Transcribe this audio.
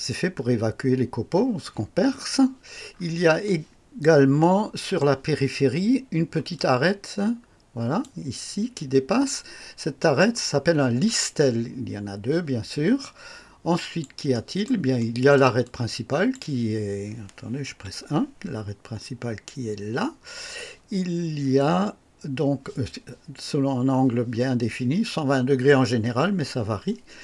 C'est fait pour évacuer les copeaux, ce qu'on perce. Il y a également sur la périphérie une petite arête, voilà, ici, qui dépasse. Cette arête s'appelle un listel. Il y en a deux, bien sûr. Ensuite, qu'y a-t-il? Bien, il y a l'arête principale qui est... Attendez, je presse 1. L'arête principale qui est là. Il y a donc, selon un angle bien défini, 120 degrés en général, mais ça varie.